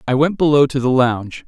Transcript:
I went below to the lounge.